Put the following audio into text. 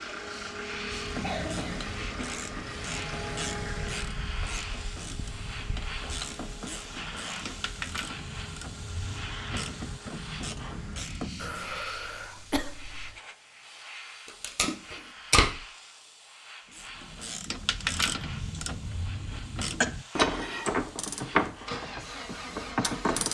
(no speech)